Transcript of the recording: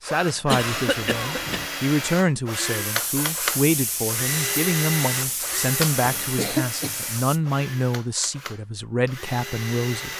Satisfied with his revenge, he returned to his servants, who waited for him, giving them money, sent them back to his castle, that none might know the secret of his red cap and roses.